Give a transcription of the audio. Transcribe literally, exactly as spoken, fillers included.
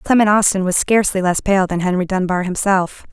Clement Austin was scarcely less pale than Henry Dunbar himself.